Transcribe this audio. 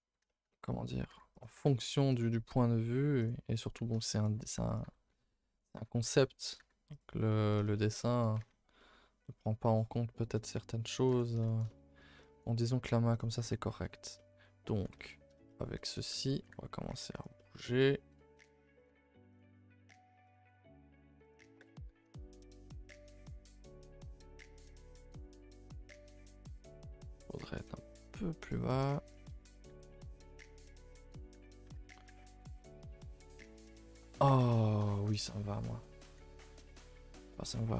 comment dire, en fonction du point de vue, et surtout, bon, c'est un concept, donc le dessin ne prend pas en compte peut-être certaines choses. Bon, disons que la main comme ça c'est correct. Donc, avec ceci, on va commencer à bouger. Faudrait être un peu plus bas. Oh oui, ça me va, moi. Enfin, ça me va.